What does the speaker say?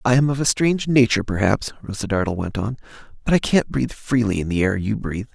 "I am of a strange nature, perhaps," Rosadartle went on, "but I can't breathe freely in the air you breathe.